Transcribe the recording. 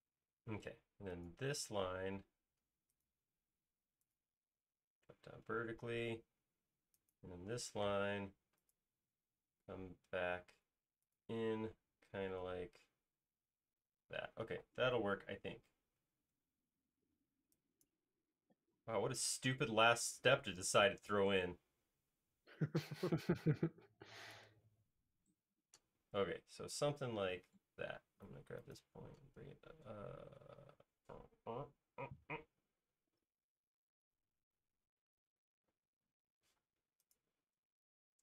Okay, and then this line, drop down vertically, and then this line, come back in, kind of like that. Okay, that'll work, I think. Wow, what a stupid last step to decide to throw in. Okay, so something like that. I'm gonna grab this point and bring it up.